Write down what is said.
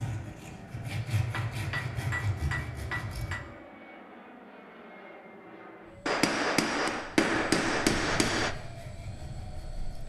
(no speech)